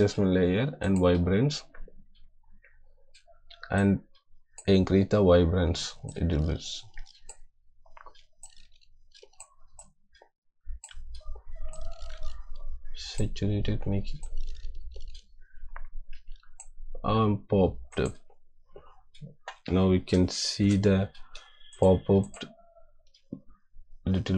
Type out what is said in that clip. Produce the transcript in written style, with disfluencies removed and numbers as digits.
adjustment layer and vibrance, and increase the vibrance a little bit. Saturated, make it popped up. Now we can see the pop-up little